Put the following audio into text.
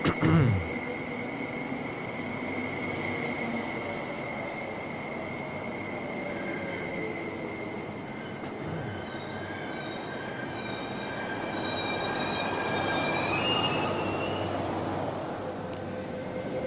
(no speech)